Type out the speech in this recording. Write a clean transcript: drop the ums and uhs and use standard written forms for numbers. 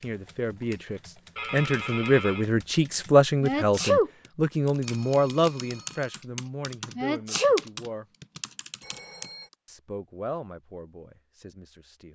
Here the fair Beatrix entered from the river, with her cheeks flushing with health, and looking only the more lovely and fresh for the mourning habiliments that she wore. "Spoke well, my poor boy," says Mr. Steele.